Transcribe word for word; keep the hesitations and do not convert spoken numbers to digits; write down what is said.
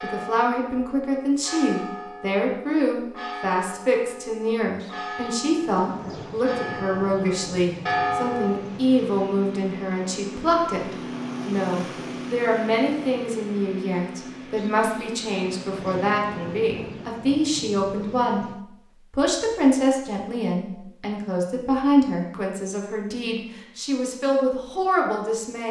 but the flower had been quicker than she. There it grew, fast fixed in the earth, and she thought, looked at her roguishly. Something evil moved in her, and she plucked it. No, there are many things in you yet that must be changed before that can be. Of these she opened one, pushed the princess gently in, and closed it behind her. Consequences of her deed, she was filled with horrible dismay.